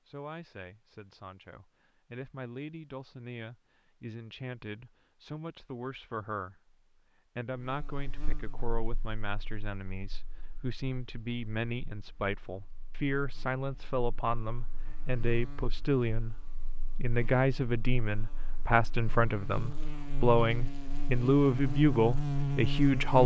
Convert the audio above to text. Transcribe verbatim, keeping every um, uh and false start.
So I say, said Sancho, and if my lady Dulcinea is enchanted, so much the worse for her; and I'm not going to pick a quarrel with my master's enemies, who seem to be many and spiteful." Fear silence fell upon them, and a postillion, in the guise of a demon, passed in front of them, blowing, in lieu of a bugle, a huge hollow horn.